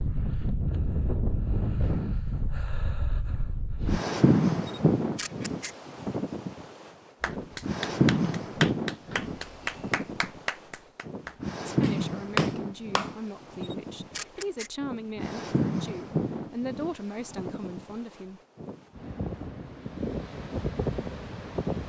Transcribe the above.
Spanish or American Jew, I'm not clear which, but he's a charming man for a Jew, and the daughter most uncommon fond of him.